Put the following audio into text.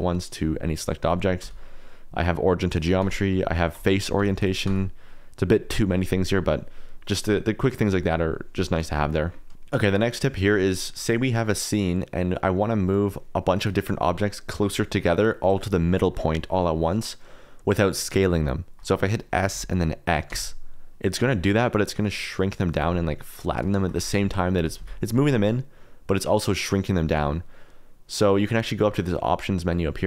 ones to any select objects. I have origin to geometry. I have face orientation. It's a bit too many things here, but just the quick things like that are just nice to have there. Okay, the next tip here is, say we have a scene and I want to move a bunch of different objects closer together, all to the middle point all at once without scaling them. So if I hit S and then X, it's going to do that, but it's going to shrink them down and like flatten them at the same time that it's moving them in, but it's also shrinking them down. So you can actually go up to this options menu up here